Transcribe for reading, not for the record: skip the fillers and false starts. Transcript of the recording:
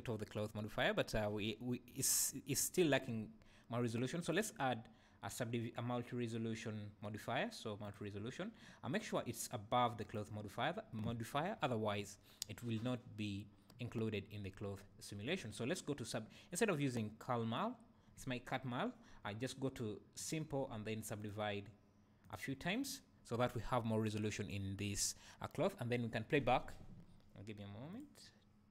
of the cloth modifier, but it's still lacking more resolution. So let's add a multi-resolution modifier. So multi-resolution, make sure it's above the cloth modifier, otherwise it will not be included in the cloth simulation. So let's go to instead of using CalMal, it's my CutMal, I just go to simple and then subdivide a few times so that we have more resolution in this cloth, and then we can play back. I'll give you a moment